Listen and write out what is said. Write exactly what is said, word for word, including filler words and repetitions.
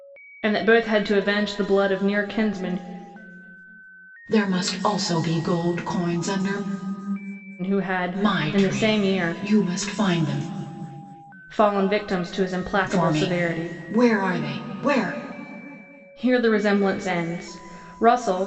and that both had to avenge the blood of near kinsmen. There must also be gold coins under who had, my in tree. the same year, you must find them, fallen victims to his implacable severity. Where are they? Where? Here the resemblance ends. Russell,